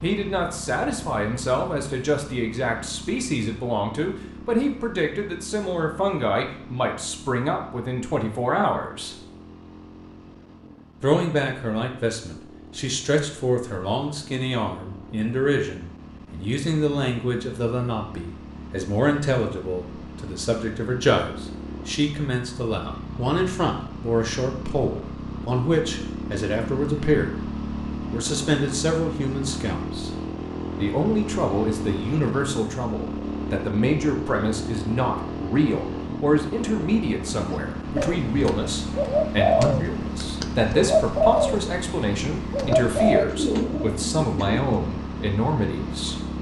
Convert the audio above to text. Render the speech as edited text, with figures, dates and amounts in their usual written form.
He did not satisfy himself as to just the exact species it belonged to, but he predicted that similar fungi might spring up within 24 hours. Throwing back her light vestment, she stretched forth her long skinny arm in derision, and using the language of the Lenape as more intelligible to the subject of her jibes, she commenced aloud. One in front bore a short pole, on which, as it afterwards appeared, were suspended several human scalps. The only trouble is the universal trouble, that the major premise is not real, or is intermediate somewhere between realness and unrealness. That this preposterous explanation interferes with some of my own enormities.